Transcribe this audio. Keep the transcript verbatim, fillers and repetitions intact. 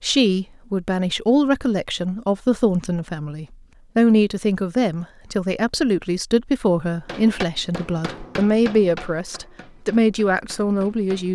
She would banish all recollection of the Thornton family. No need to think of them till they absolutely stood before her in flesh and blood. And may be oppressed that made you act so nobly as you